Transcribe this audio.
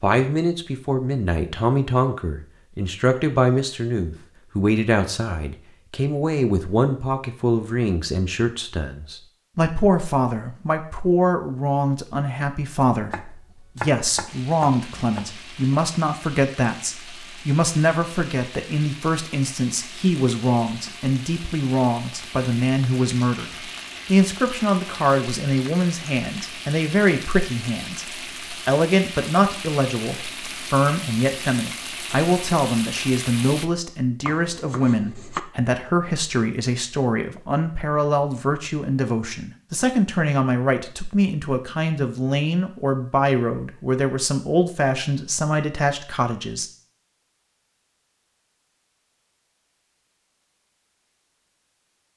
5 minutes before midnight, Tommy Tonker, instructed by Mr. Newth, who waited outside, came away with 1 pocketful of rings and shirt studs. My poor father, my poor, wronged, unhappy father. Yes, wronged, Clement. You must not forget that. You must never forget that in the first instance he was wronged, and deeply wronged, by the man who was murdered. The inscription on the card was in a woman's hand, and a very pretty hand. Elegant but not illegible, firm and yet feminine. I will tell them that she is the noblest and dearest of women, and that her history is a story of unparalleled virtue and devotion. The second turning on my right took me into a kind of lane or by-road, where there were some old-fashioned, semi-detached cottages.